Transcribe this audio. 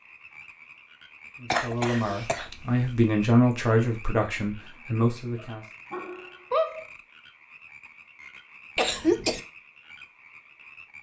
Stella Lamar. I have been in general charge of production, and most of the cast...